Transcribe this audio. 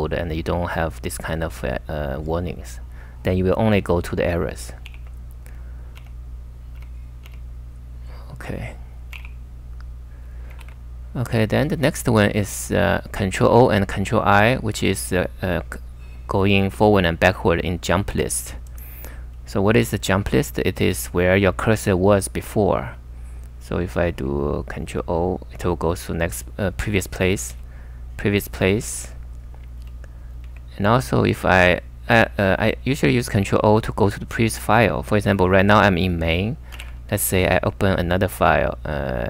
and you don't have this kind of warnings, then you will only go to the errors. Okay, then the next one is Control O and Control I, which is going forward and backward in jump list. So what is the jump list? It is where your cursor was before. So if I do Control O, it will go to next previous place, and also if I usually use Control O to go to the previous file. For example, right now I'm in main. Let's say I open another file,